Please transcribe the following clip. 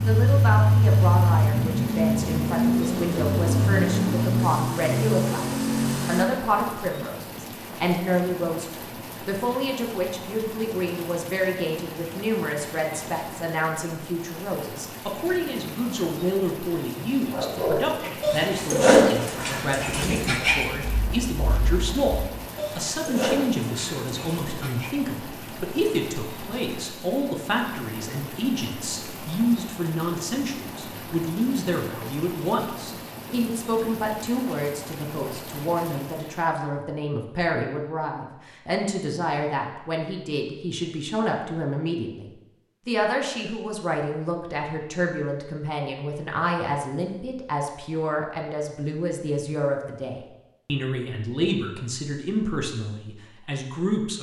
The little balcony of wrought iron which advanced in front of his window was furnished with a pot of red gilliflowers, another pot of primroses, and an early rose tree, the foliage of which, beautifully green, was variegated with numerous red specks announcing future roses. According as goods or well are poorly used, the production, that is the landing, rather than making short, is large or small. A sudden change of this sort is almost unthinkable, but if it took place, all the factories and agents used for non-essentials would lose their value at once. He had spoken but 2 words to the host to warn him that a traveler of the name of Perry would arrive, and to desire that, when he did, he should be shown up to him immediately. The other, she who was writing, looked at her turbulent companion with an eye as limpid, as pure, and as blue as the azure of the day. Machinery and labor considered impersonally as groups